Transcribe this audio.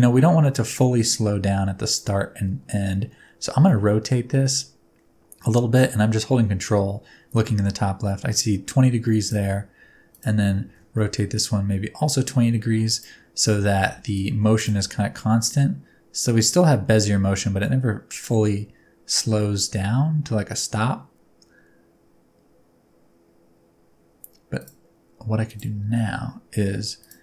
You know, we don't want it to fully slow down at the start and end. So I'm going to rotate this a little bit, and I'm just holding control, looking in the top left. I see 20 degrees there, and then rotate this one maybe also 20 degrees so that the motion is kind of constant. So we still have Bezier motion, but it never fully slows down to like a stop. But what I could do now is